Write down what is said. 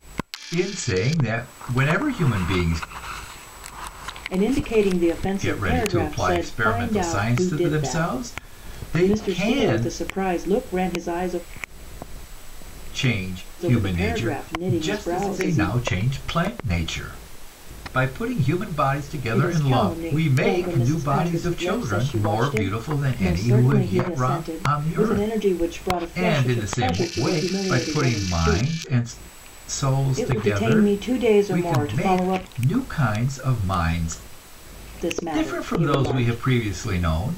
in saying that whenever human beings and indicating the offensive get ready to apply experimental science to themselves, they Mr. can Steele, with a surprised look, ran his eyes over change human nature just as they now change plant nature. By putting human bodies together in love, we make new bodies of children more beautiful than any who have yet wrought on the earth. And in the same way, by putting minds and souls together, we can make new kinds of minds, different from those we have previously known,